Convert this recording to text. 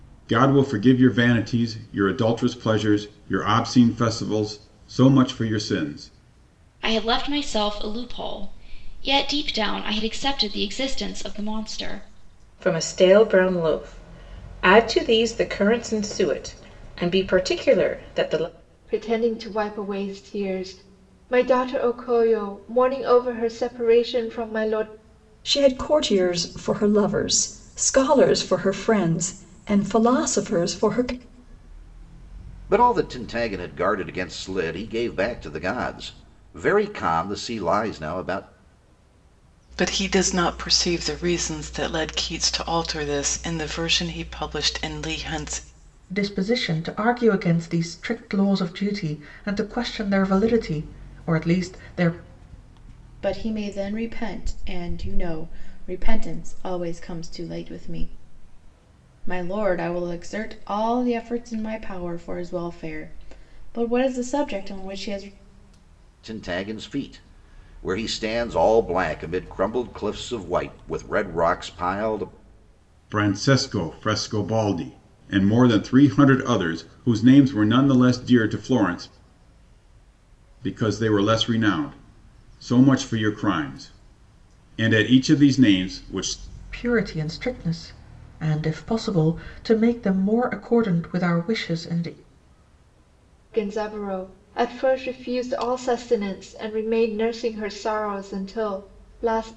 God will forgive your vanities, your adulterous pleasures, your obscene festivals. So much for your sins." I had left myself a loophole, yet deep down I had accepted the existence of the monster. From a stale brown loaf, add to these the currants and suet, and be particular that the... Pretending to wipe away his tears, my daughter Okoyo, mourning over her separation from my lord. She had courtiers for her lovers, scholars for her friends, and philosophers for her... But all that Tintaggon had guarded against Slid he gave back to the gods. Very calm the sea lies now about... But he does not perceive the reasons that led Keats to alter this in the version he published in Leigh Hunt's disposition to argue against these strict laws of duty and to question their validity, or at least their... But he may then repent, and, you know, repentance always comes too late with me. My lord, I will exert all the efforts in my power for his welfare. But what is the subject on which he has... Tintaggon's feet, where he stands all black amid crumbled cliffs of white with red rocks piled... Francesco Frescobaldi, and more than 300 others whose names were none the less dear to Florence because they were less renowned. So much for your crimes. And at each of these names, which... Purity and strictness, and, if possible, to make them more accordant with our wishes and... Genzaburô at first refused all sustenance and remained nursing her sorrows until, last